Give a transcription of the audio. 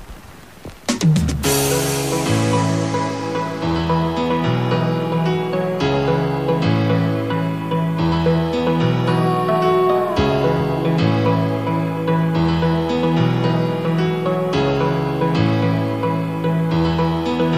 (no speech)